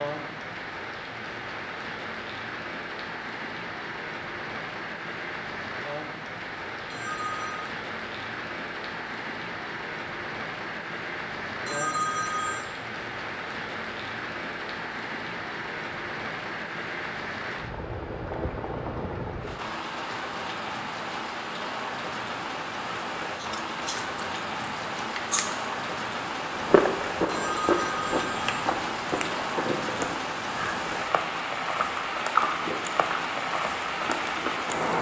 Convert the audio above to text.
(no speech)